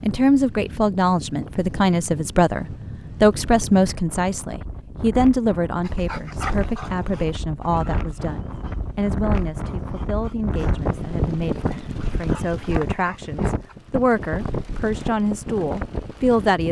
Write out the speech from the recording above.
In terms of grateful acknowledgement for the kindness of his brother, though expressed most concisely, he then delivered on paper his perfect approbation of all that was done, and his willingness to fulfill the engagements that had been made for him. Offering so few attractions, the worker, perched on his stool, feels that he